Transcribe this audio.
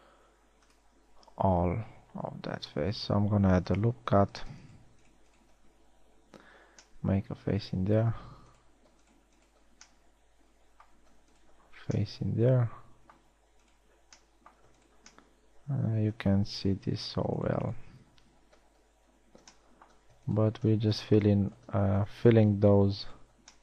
all of that face. So I'm gonna add a loop cut, make a face in there, face in there. You can see this so well, but we're just filling those